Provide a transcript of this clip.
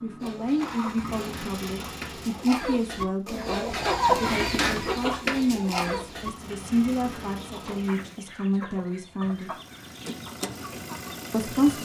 Before laying in before the public, it would be as well to add that I should be partially memorious as to the singular facts upon which this commentary is founded.